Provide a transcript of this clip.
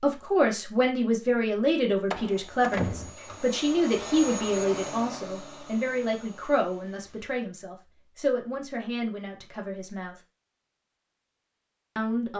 Of course, Wendy was very elated over Peter's cleverness, but she knew that he would be elated also, and very likely crow and thus betray himself, so at once her hand went out to cover his mouth.